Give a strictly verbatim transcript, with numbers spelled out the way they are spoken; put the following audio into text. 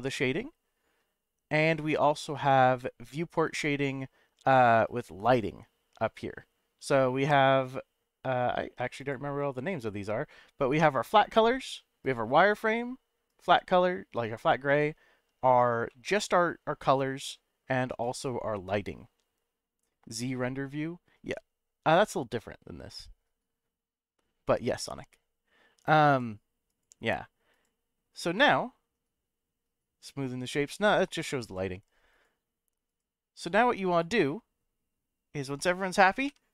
the shading. And we also have viewport shading uh, with lighting up here. So we have, uh, I actually don't remember what all the names of these are, but we have our flat colors, we have our wireframe, flat color, like our flat gray, our just our, our colors, and also our lighting. Z render view, yeah, uh, that's a little different than this. But yes, Sonic. Um, yeah. So now, smoothing the shapes, no, it just shows the lighting. So now what you want to do is once everyone's happy,